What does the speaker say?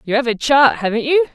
You have a chart, haven't you?